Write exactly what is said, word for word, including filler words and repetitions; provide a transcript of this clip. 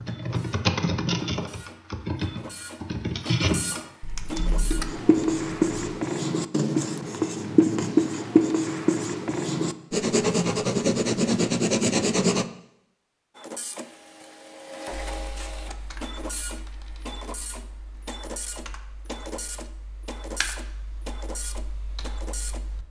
(no speech)